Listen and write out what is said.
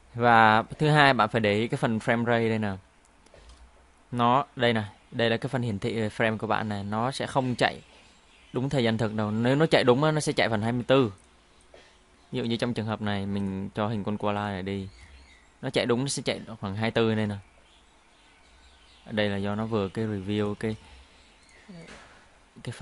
Và thứ hai, bạn phải để ý cái phần frame rate đây nè. Đây nè, đây là cái phần hiển thị frame của bạn này, nó sẽ không chạy đúng thời gian thực đâu. Nếu nó chạy đúng nó sẽ chạy phần 24. Ví dụ như trong trường hợp này mình cho hình con koala này đi, nó chạy đúng nó sẽ chạy khoảng 24 đây nè. Đây là do nó vừa cái review cái